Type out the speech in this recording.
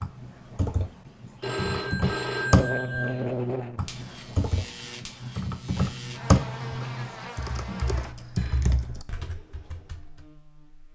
(no speech)